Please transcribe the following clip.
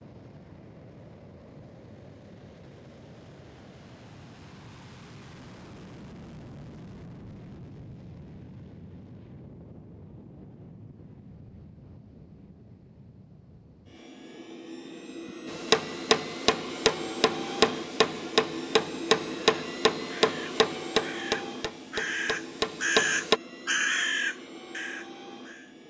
(no speech)